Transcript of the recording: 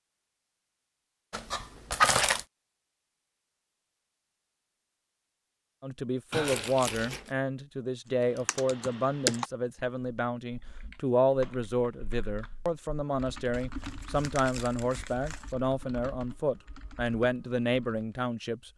To be full of water, and to this day affords abundance of its heavenly bounty to all that resort thither. Forth from the monastery, sometimes on horseback, but oftener on foot, and went to the neighboring townships,